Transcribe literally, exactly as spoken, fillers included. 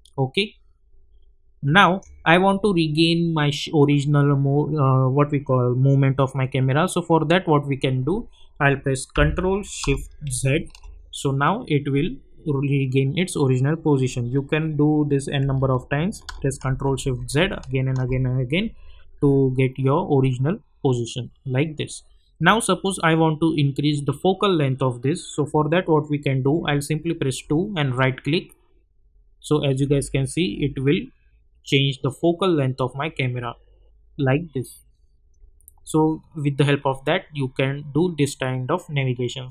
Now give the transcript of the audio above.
Okay, now I want to regain my original mo uh, what we call movement of my camera. So for that, what we can do, I'll press Control Shift Z. So now it will regain its original position. You can do this n number of times. Press Control Shift Z again and again and again to get your original position like this. Now suppose I want to increase the focal length of this. So for that, what we can do, I'll simply press two and right click. So as you guys can see, it will change the focal length of my camera like this. So with the help of that, you can do this kind of navigation.